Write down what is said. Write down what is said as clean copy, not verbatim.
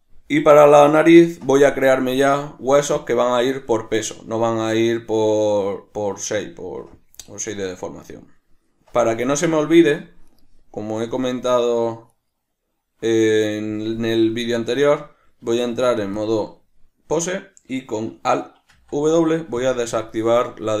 Y para la nariz voy a crearme ya huesos que van a ir por peso, no van a ir por 6 de deformación. Para que no se me olvide, como he comentado en el vídeo anterior, voy a entrar en modo pose y con Alt W voy a desactivar la